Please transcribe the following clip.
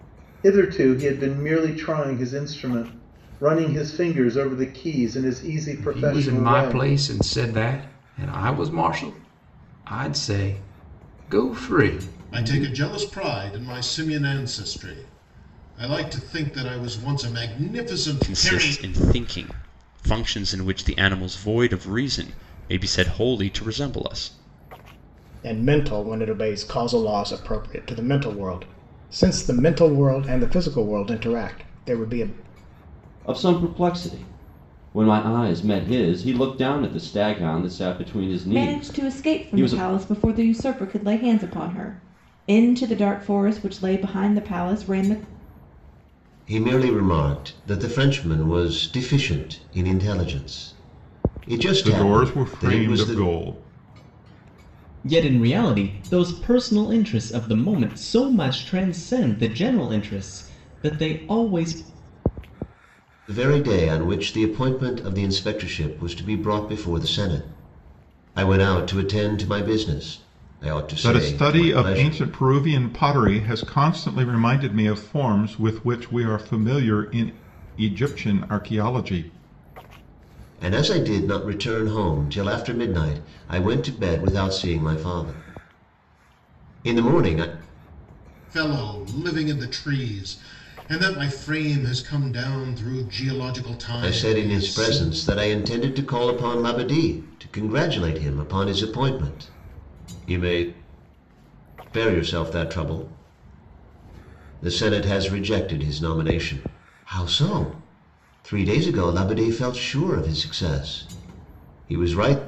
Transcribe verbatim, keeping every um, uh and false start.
Hitherto he had been merely trying his instrument, running his fingers over the keys in his easy professional way. If he was in my way. place and said that, and I was Marshall, I'd say, go free. I take a jealous pride in my simian ancestry. I like to think that I was once a magnificent... Consists in thinking, functions in which the animals void of reason may be said wholly to resemble us. And mental when it obeys causal laws appropriate to the mental world. Since the mental world and the physical world interact, there would be a... Of some perplexity. When my eyes met his, he looked down at the staghound that sat between his knees. Managed to escape from the palace a... before the usurper could lay hands upon her. Into the dark forest which lay behind the palace ran the... He merely remarked that the Frenchman was deficient in intelligence. It just the doors were framed of the... gold. Yet in reality, those personal interests of the moment so much transcend the general interests that they always... The very day on which the appointment of the inspectorship was to be brought before the Senate, I went out to attend to my business. I ought to say that a study of ancient Peruvian pottery has constantly reminded me of forms with which we are familiar in Egyptian archaeology. And as I did not return home till after midnight, I went to bed without seeing my father. In the morning I... Fellow living in the trees, and that my frame has come down through geological time. I said in his presence that I intended to call upon Labadie to congratulate him upon his appointment. You may spare yourself that trouble. The Senate has rejected his nomination. How so? Three days ago, Labadie felt sure of his success. He was right